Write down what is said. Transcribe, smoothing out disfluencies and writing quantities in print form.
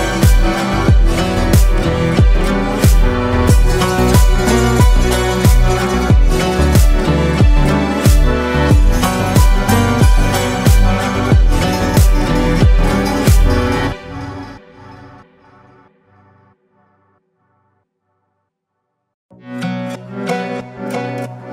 (no speech)